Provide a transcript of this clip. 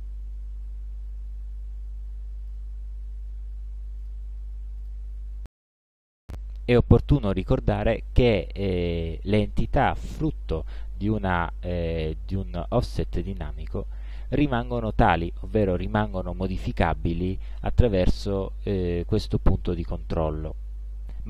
È opportuno ricordare che le entità frutto di un offset dinamico rimangono tali, ovvero rimangono modificabili attraverso questo punto di controllo.